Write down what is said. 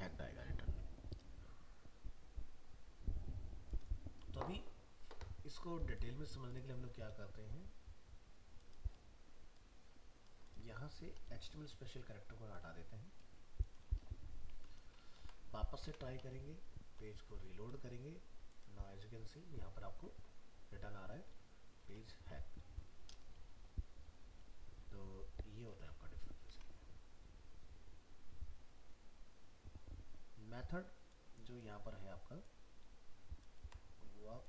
Fact आएगा return. तो अभी इसको डिटेल में समझने के लिए हम लोग क्या करते हैं, यहाँ से HTML स्पेशल कैरेक्टर को हटा देते हैं, वापस से ट्राई करेंगे, पेज को रीलोड करेंगे। Now as you can see यहाँ पर आपको रिटर्न आ रहा है पेज हैक। तो ये होता है आपका डिफरेंस। मेथड जो यहाँ पर है आपका वो आप